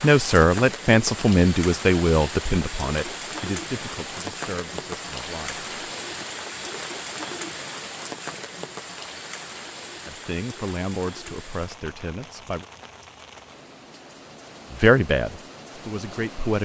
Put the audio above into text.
No, sir, let fanciful men do as they will, depend upon it. It is difficult to disturb the system of life. A thing for landlords to oppress their tenants by... Very bad. There was a great poetic